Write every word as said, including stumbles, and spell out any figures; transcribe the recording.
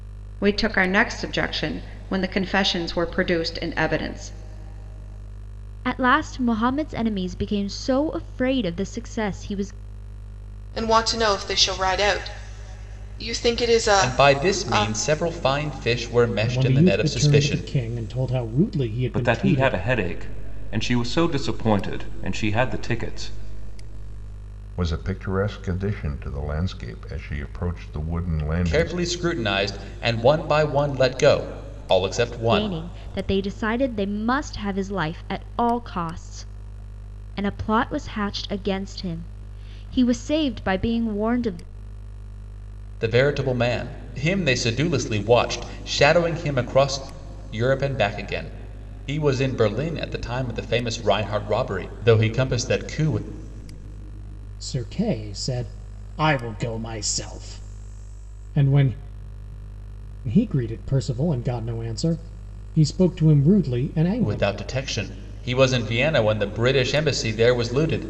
We took our next objection when the confessions were produced in evidence. At last Muhammad's enemies became so afraid of the success he was and want to know if they shall ride out. You think it is a... And by this means uh, several fine fish were meshed in the net of suspicion. To the king and told how rudely he had but been that treated. He had a headache, and she was so disappointed, and she had the tickets. Was a picturesque addition to the landscape as she approached the wooden landing. Carefully scrutinized, and one by one let go, all except one. Meaning that they decided they must have his life at all costs. And a plot was hatched against him. He was saved by being warned of the veritable man. Him they sedulously watched, shadowing him across Europe and back again. He was in Berlin at the time of the famous Reinhardt robbery, though he compassed that coup with... Sir Kay said, "I will go myself." And when he greeted Percival and got no answer, he spoke to him rudely and angrily. Without detection. He was in Vienna when the British embassy there was looted.